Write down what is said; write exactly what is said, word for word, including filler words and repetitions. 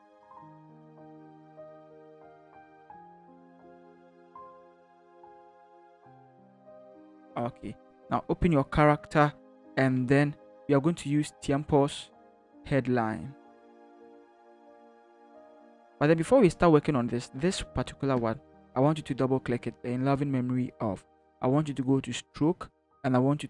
Okay, now open your character and then we are going to use Tiempo's headline. But then before we start working on this, this particular one, I want you to double click it, the in loving memory of. I want you to go to stroke and I want you